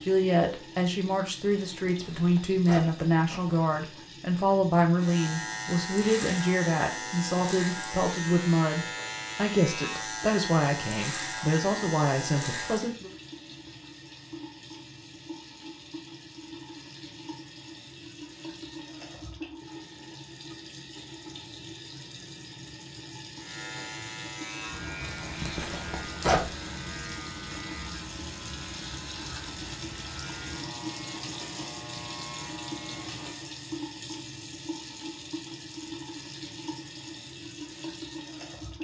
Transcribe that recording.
Juliet, as she marched through the streets between two men of the National Guard and followed by Merlin, was hooted and jeered at, insulted, pelted with mud. I guessed it. That is why I came. That is also why I sent a pleasant...